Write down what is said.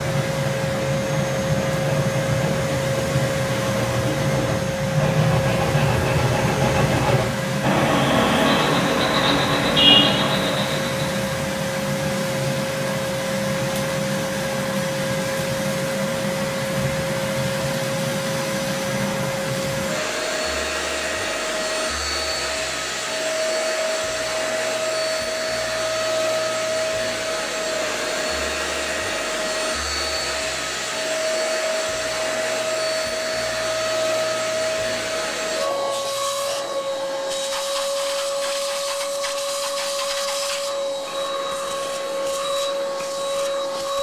(no speech)